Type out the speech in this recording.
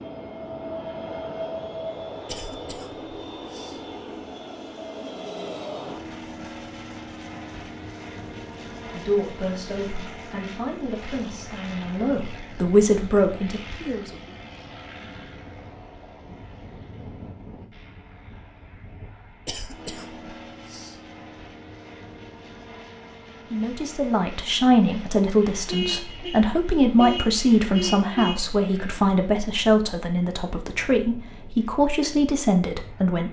The door burst open, and finding the prince standing alone, the wizard broke into peals of He noticed a light shining at a little distance, and hoping it might proceed from some house where he could find a better shelter than in the top of the tree, he cautiously descended and went